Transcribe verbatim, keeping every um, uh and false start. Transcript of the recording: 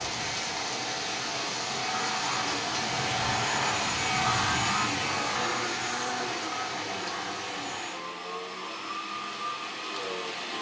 (no speech)